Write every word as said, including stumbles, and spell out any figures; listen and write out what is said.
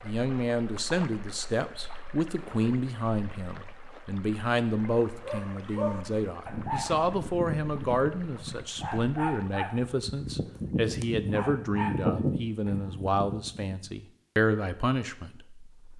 The young man descended the steps with the queen behind him, and behind them both came the demon Zadok. He saw before him a garden of such splendor and magnificence as he had never dreamed of, even in his wildest fancy. Bear thy punishment.